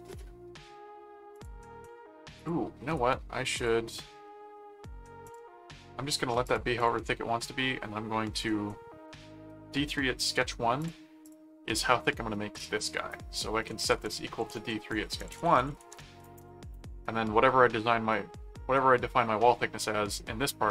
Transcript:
Ooh, you know what? I'm just going to let that be however thick it wants to be, and I'm going to D3 at sketch 1 is how thick I'm going to make this guy. So I can set this equal to D3 at sketch 1, and then whatever I define my wall thickness as in this part,